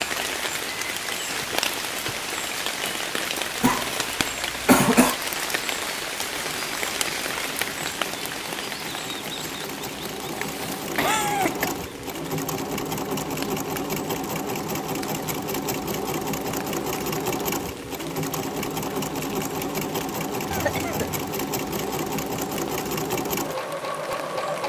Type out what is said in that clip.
(no speech)